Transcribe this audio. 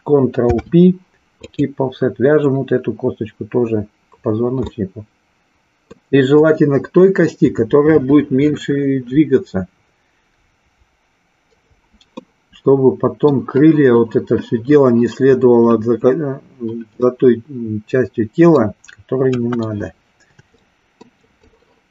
Ctrl-P keep offset. Вяжем вот эту косточку тоже к позвоночнику. И желательно к той кости, которая будет меньше двигаться. Чтобы потом крылья, вот это все дело не следовало за той частью тела, которой не надо.